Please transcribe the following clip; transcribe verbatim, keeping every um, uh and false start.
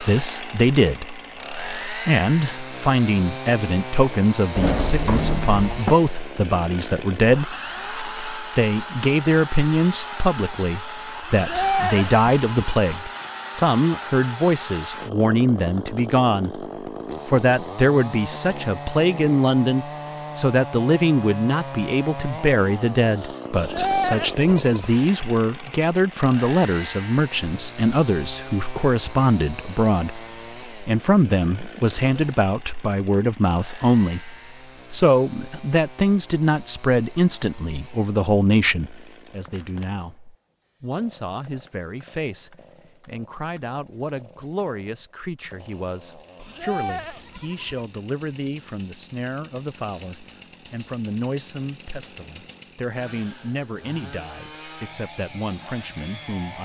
This they did, and, finding evident tokens of the sickness upon both the bodies that were dead, they gave their opinions publicly that they died of the plague. Some heard voices warning them to be gone, for that there would be such a plague in London, so that the living would not be able to bury the dead. But such things as these were gathered from the letters of merchants and others who corresponded abroad, and from them was handed about by word of mouth only, so that things did not spread instantly over the whole nation, as they do now. One saw his very face, and cried out what a glorious creature he was. Surely he shall deliver thee from the snare of the fowler, and from the noisome pestilence. There having never any died, except that one Frenchman whom